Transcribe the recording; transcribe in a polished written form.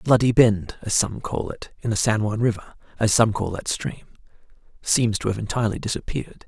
Bloody Bend, as some call it, in the San Juan River, as some call that stream, seems to have entirely disappeared.